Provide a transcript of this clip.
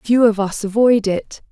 Few of us avoid it,